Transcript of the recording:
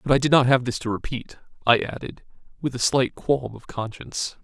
But I did not have this to repeat, I added, with a slight qualm of conscience.